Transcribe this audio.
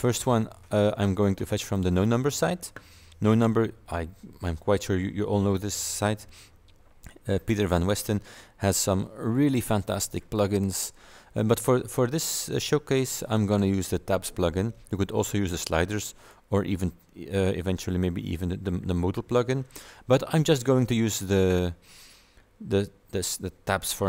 First one, I'm going to fetch from the no number site. No number, I'm quite sure you all know this site. Peter Van Westen has some really fantastic plugins, but for this showcase I'm going to use the tabs plugin. You could also use the sliders, or even eventually maybe even the modal plugin, but I'm just going to use the tabs for